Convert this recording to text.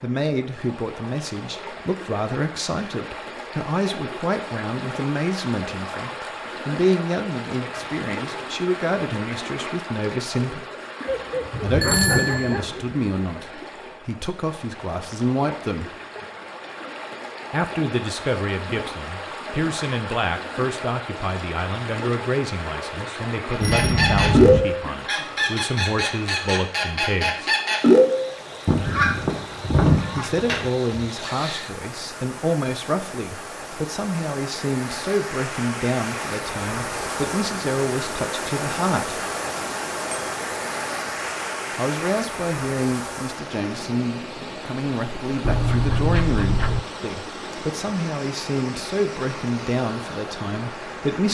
The maid who brought the message looked rather excited. Her eyes were quite round with amazement, in fact, and being young and inexperienced, she regarded her mistress with nervous sympathy. I don't know whether he understood me or not. He took off his glasses and wiped them. After the discovery of Gibson, Pearson and Black first occupied the island under a grazing license, and they put 11,000 sheep on it, with some horses, bullocks, and pigs. He said it all in his harsh voice and almost roughly, but somehow he seemed so broken down for the time that Mrs. Errol was touched to the heart. I was roused by hearing Mr. Jameson coming rapidly back through the drawing room, but somehow he seemed so broken down for the time that Mrs.